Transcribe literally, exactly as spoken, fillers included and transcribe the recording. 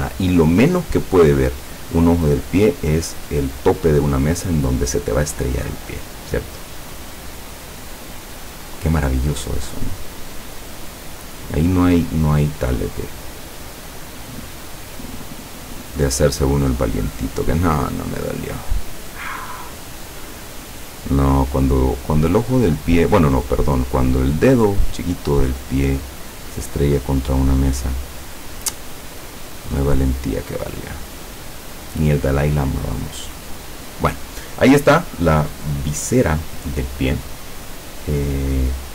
y lo menos que puede ver un ojo del pie es el tope de una mesa en donde se te va a estrellar el pie, ¿cierto? Qué maravilloso eso, ¿no? Ahí no hay, no hay tal de, de hacerse uno el valientito, que no, no me dolió. No, cuando, cuando el ojo del pie, bueno, no, perdón, cuando el dedo chiquito del pie se estrella contra una mesa, no hay valentía que valga. Ni el Dalai Lama, vamos. Bueno, ahí está la visera del pie. Eh,